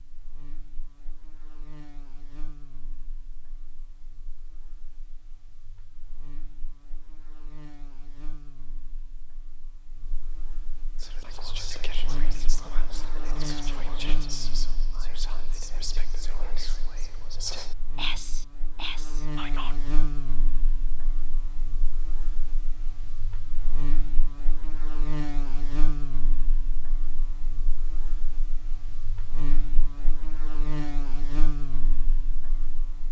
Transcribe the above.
(no speech)